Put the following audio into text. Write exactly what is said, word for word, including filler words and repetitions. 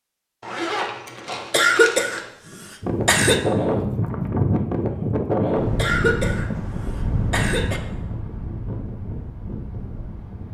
(no speech)